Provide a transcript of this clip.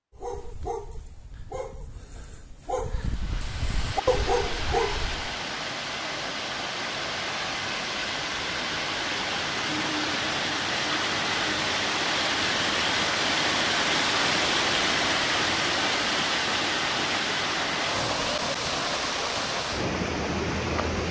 (no speech)